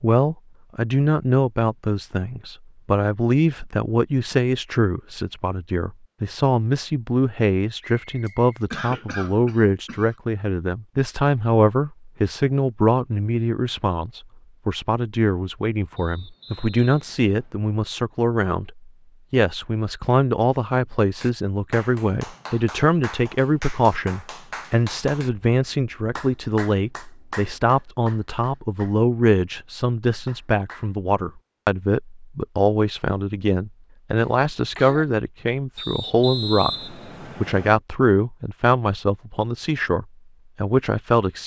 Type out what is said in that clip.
Well, I do not know about those things, but I believe that what you say is true, said Spotted Deer. They saw a misty blue haze drifting above the top of a low ridge directly ahead of them. This time, however, his signal brought an immediate response, for Spotted Deer was waiting for him. If we do not see it, then we must circle around. Yes, we must climb to all the high places and look every way. They determined to take every precaution, and instead of advancing directly to the lake, they stopped on the top of a low ridge some distance back from the water. Side of it, but always found it again, and at last discovered that it came through a hole in the rock, which I got through and found myself upon the seashore, at which I felt exceedingly